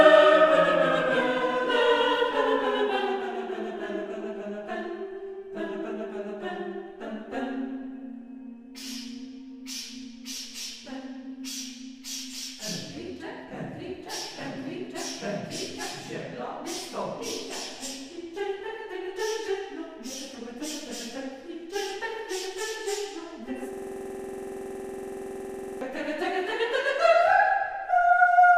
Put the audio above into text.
(no speech)